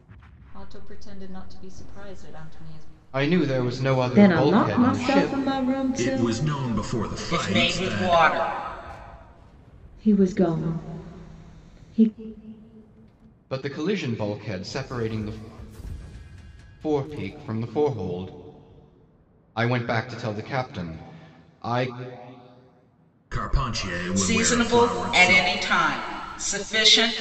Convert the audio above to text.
Otto pretended not to be surprised at Antonia's... I knew there was no other bulkhead on the ship. In my room too. It was known before the fight. His name was water. He was gone. But the collision bulkhead separating the forepeak from the forehold. I went back to tell the captain. Carpentier will seasonable at any time. Sufficient